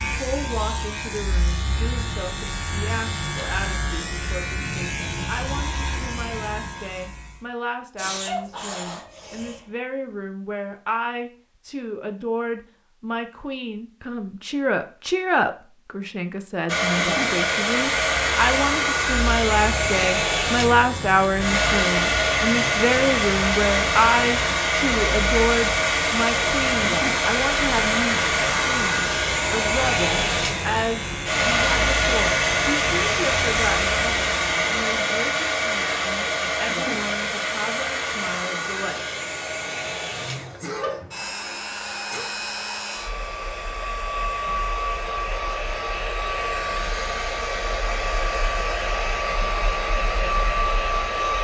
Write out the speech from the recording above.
Cole walked into the room, threw himself in theatrical attitudes towards the station. "I want to spend my last day, my last hour in this very room where I, too, adored my queen." "Come, cheer up, Grushenka said persuasively. "I wanted to spend my last day, my last hour in this very room where I, too, adored my queen. I want to have music, singing, as loving as we had before." He seemed to have forgotten everyone could cover a smile of delight.